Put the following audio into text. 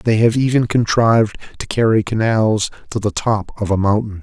They have even contrived to carry canals to the top of a mountain.